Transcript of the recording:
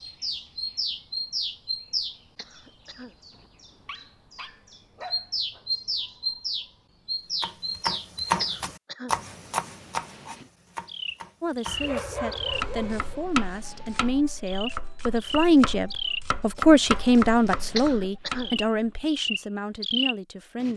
While the sail is set, then her foremast and mainsail with a flying jib. Of course she came down but slowly, and our impatience amounted nearly to frenzy.